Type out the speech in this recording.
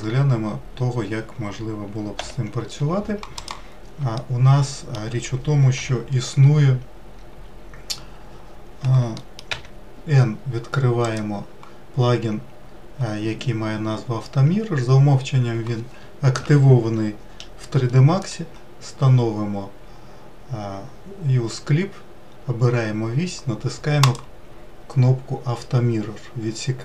Зглянемо того, як можливо було б з цим працювати. У нас річ у тому, що існує N, відкриваємо плагін, який має назву Автомір. За умовченням він активований в 3D Max. Встановимо Use Clip, обираємо вісь, натискаємо кнопку Автомір.